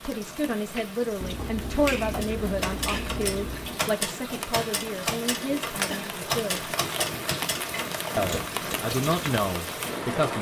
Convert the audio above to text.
He stood on his head literally and tore about the neighborhood on off to like a second Calder deer. Only his pattern was good. I do not know because